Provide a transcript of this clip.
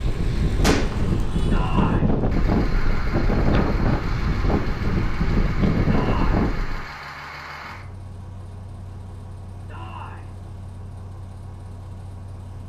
(no speech)